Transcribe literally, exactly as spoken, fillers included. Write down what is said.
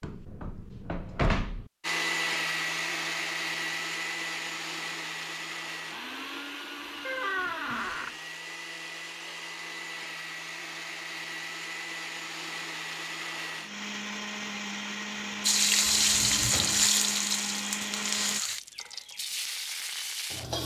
(no speech)